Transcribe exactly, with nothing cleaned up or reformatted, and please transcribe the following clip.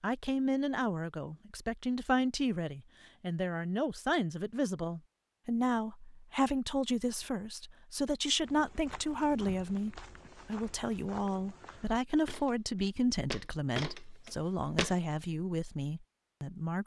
I came in an hour ago, expecting to find tea ready, and there are no signs of it visible. And now, having told you this first, so that you should not think too hardly of me, I will tell you all. But I can afford to be contented, Clement, so long as I have you with me. That Margaret